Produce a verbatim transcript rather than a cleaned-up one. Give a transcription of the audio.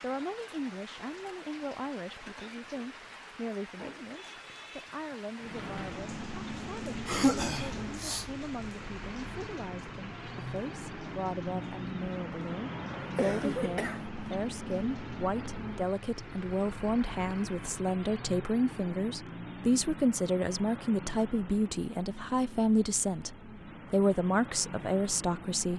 There are many English and many Anglo-Irish people who think, merely from ignorance, that Ireland was a barbarous, half-savage people who English came among the people and civilized them. A face, broad above and narrow below, golden hair, fair skin, white, delicate, and well-formed hands with slender, tapering fingers. These were considered as marking the type of beauty and of high family descent. They were the marks of aristocracy.